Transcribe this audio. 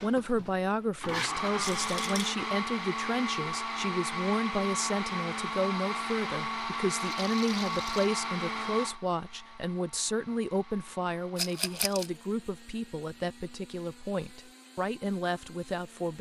One of her biographers tells us that when she entered the trenches, she was warned by a sentinel to go no further because the enemy had the place under close watch and would certainly open fire when they beheld a group of people at that particular point. Right and left without forbearance.